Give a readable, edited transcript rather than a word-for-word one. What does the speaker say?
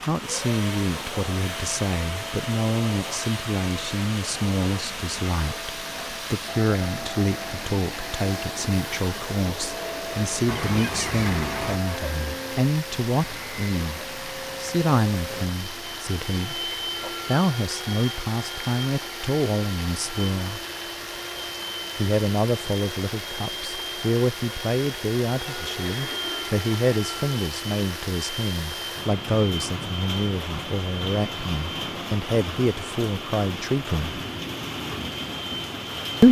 Not seeing Root what he had to say, but knowing its scintillation the smallest is light, the current let the talk take its natural course, and said the next thing that came to him. "And to what end?" said I, my king, said he. "Thou hast no pastime at all in this world." He had another full of little cups, wherewith he played very artificially, for he had his fingers made to his hand, like those of a Minerva or Arachne, and had heretofore cried treacle.